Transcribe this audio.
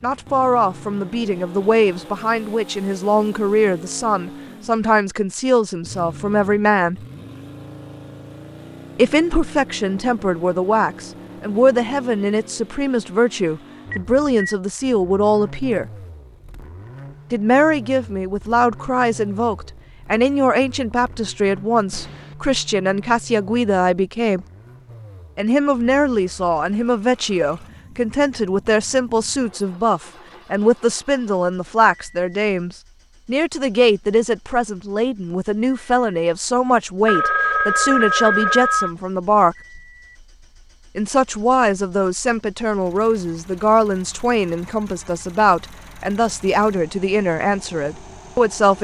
not far off from the beating of the waves behind which in his long career the sun sometimes conceals himself from every man. If imperfection tempered were the wax, and were the heaven in its supremest virtue, the brilliance of the seal would all appear. Did Mary give me, with loud cries invoked, and in your ancient baptistry at once, Christian and Casiaguida I became, and him of Nerli saw, and him of Vecchio, contented with their simple suits of buff, and with the spindle and the flax their dames, near to the gate that is at present laden with a new felony of so much weight that soon it shall be jetsome from the bark. In such wise of those sempiternal roses the garlands twain encompassed us about, and thus the outer to the inner answered, itself